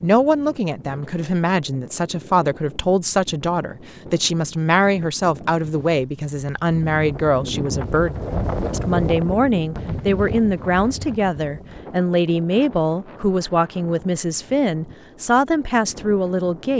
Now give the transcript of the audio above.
No one looking at them could have imagined that such a father could have told such a daughter that she must marry herself out of the way because as an unmarried girl she was a burden. Monday morning, they were in the grounds together, and Lady Mabel, who was walking with Mrs. Finn, saw them pass through a little gate